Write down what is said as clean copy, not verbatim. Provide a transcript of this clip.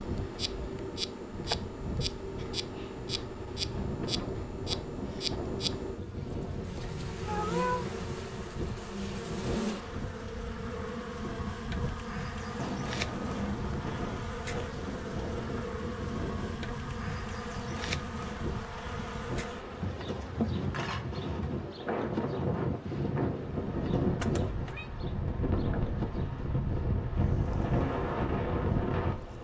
(no speech)